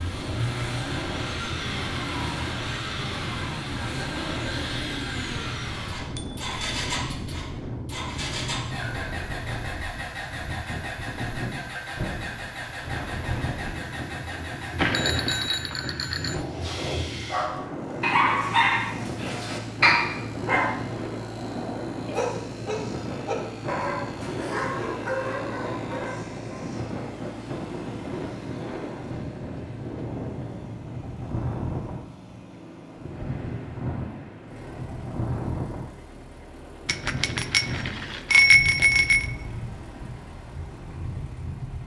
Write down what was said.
(no speech)